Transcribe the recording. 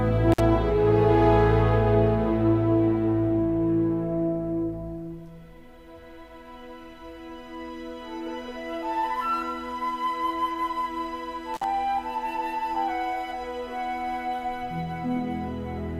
(no speech)